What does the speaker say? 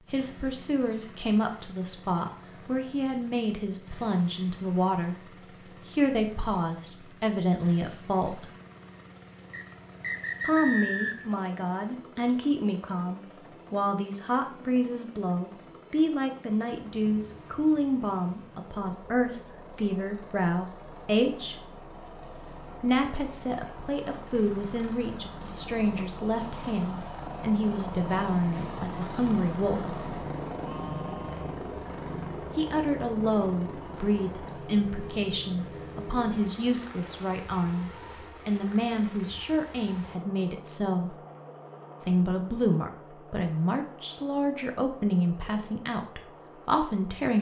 His pursuers came up to the spot where he had made his plunge into the water. Here they paused, evidently at fault. Calm me, my God, and keep me calm, while these hot breezes blow. Be like the night dew's cooling balm upon earth's fevered brow. H. Nap had set a plate of food within reach of the stranger's left hand, and he was devouring it like a hungry wolf. He uttered a low, breathed imprecation upon his useless right arm, and the man whose sure aim had made it so. Nothing but a blue mark, but a much larger opening in passing out, often tearing